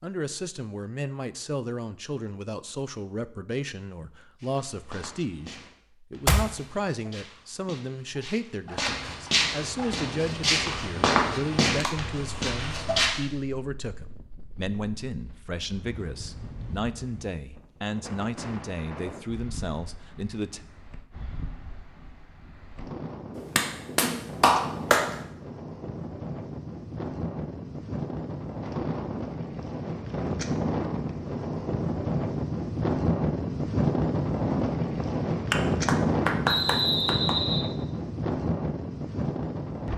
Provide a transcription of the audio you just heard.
Under a system where men might sell their own children without social reprobation or loss of prestige, it was not surprising that some of them should hate their descendants. As soon as the judge had disappeared, Billy beckoned to his friends and speedily overtook him. Men went in, fresh and vigorous, night and day they threw themselves into the